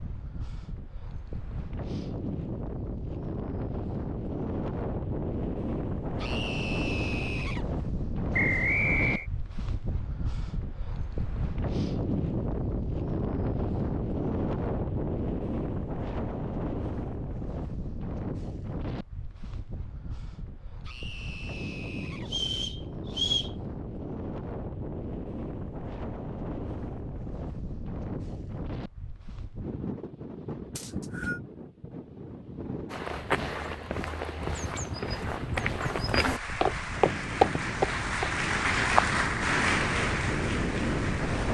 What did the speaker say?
(no speech)